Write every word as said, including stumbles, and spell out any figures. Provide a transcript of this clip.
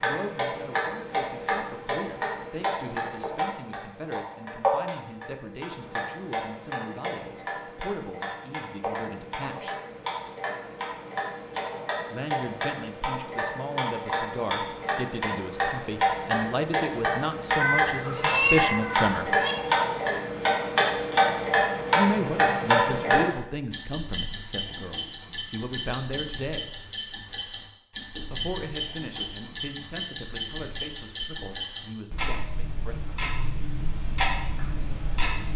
Lloyd was yet a wonderfully successful career, thanks to his dispensing with Confederates and confining his depredations to jewels and similar valuables, portable and easily converted to cash. Lanyard gently pinched the small end of the cigar, dipped it into his coffee, and lighted it with not so much as a suspicion of tremor. You may wonder when such beautiful things come from it, said the girl. See what we found there today. Before it had finished with him, his sensitively colored face was purple, and he was gasping breath.